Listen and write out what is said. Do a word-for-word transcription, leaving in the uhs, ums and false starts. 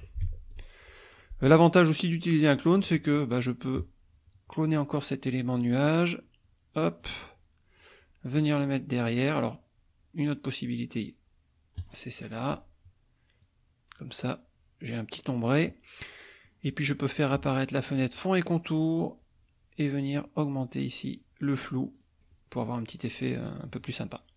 L'avantage aussi d'utiliser un clone, c'est que bah, je peux cloner encore cet élément nuage, hop, venir le mettre derrière. Alors, une autre possibilité, c'est celle-là. Comme ça, j'ai un petit ombré. Et puis je peux faire apparaître la fenêtre fond et contour, et venir augmenter ici le flou, pour avoir un petit effet un peu plus sympa.